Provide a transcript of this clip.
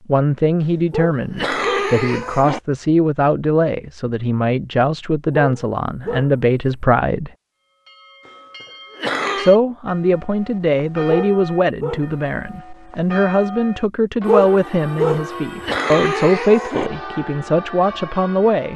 One thing he determined, that he would cross the sea without delay, so that he might joust with the dansellon, and abate his pride. So, on the appointed day, the lady was wedded to the Baron, and her husband took her to dwell with him in his fief, so faithfully, keeping such watch upon the way,